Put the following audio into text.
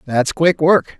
That's quick work.